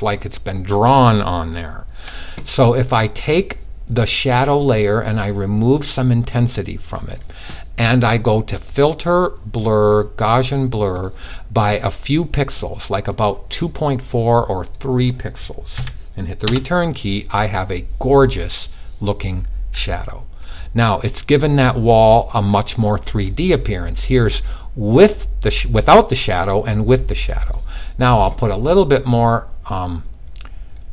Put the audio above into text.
like it's been drawn on there. So if I take the shadow layer and I remove some intensity from it, and I go to filter, blur, Gaussian blur by a few pixels, like about 2.4 or 3 pixels, and hit the return key, I have a gorgeous looking shadow. Now it's given that wall a much more 3D appearance. Here's without the shadow and with the shadow. Now I'll put a little bit more